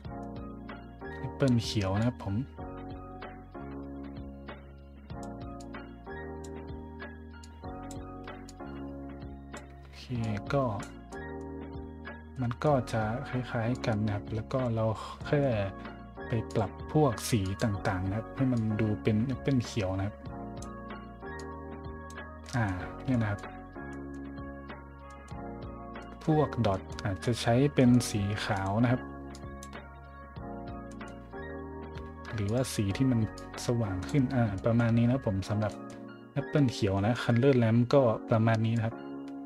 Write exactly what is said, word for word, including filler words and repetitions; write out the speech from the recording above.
แอปเปิลเขียวนะครับผมโอเคก็มันก็จะคล้ายๆกันนะครับแล้วก็เราแค่ไปปรับพวกสีต่างๆนะครับให้มันดูเป็นแอปเปิลเขียวนะครับอ่าเนี่ยนะครับพวกดอทอาจจะใช้เป็นสีขาวนะครับหรือว่าสีที่มันสว่างขึ้นอ่าประมาณนี้นะผมสำหรับแอปเปิลเขียวนะ Color Lamp ก็ประมาณนี้นะครับ